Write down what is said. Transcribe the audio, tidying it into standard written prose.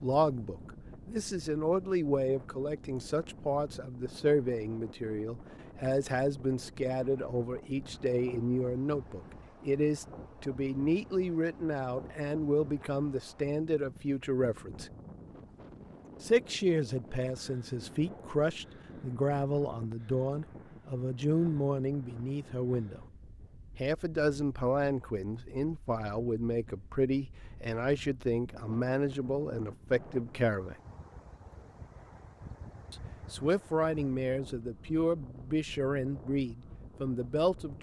Logbook. This is an orderly way of collecting such parts of the surveying material as has been scattered over each day in your notebook. It is to be neatly written out and will become the standard of future reference. 6 years had passed since his feet crushed the gravel on the dawn of a June morning beneath her window. 6 palanquins in file would make a pretty, and I should think, a manageable and effective caravan. Swift riding mares of the pure Bisharin breed from the belt of